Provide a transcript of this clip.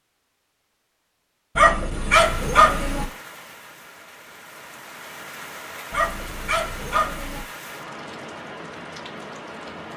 (no speech)